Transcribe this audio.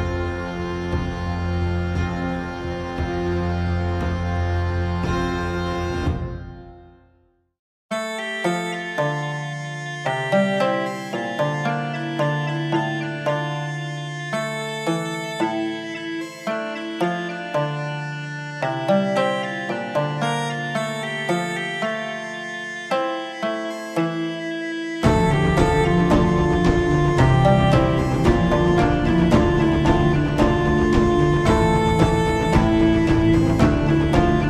(no speech)